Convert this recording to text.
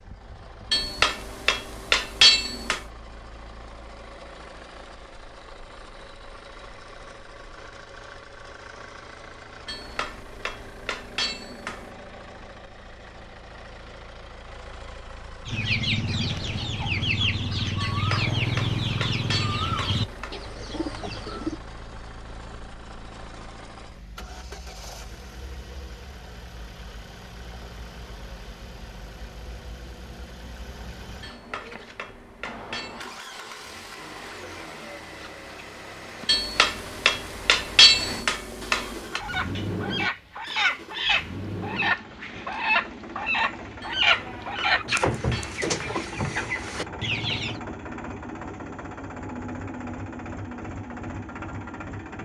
(no speech)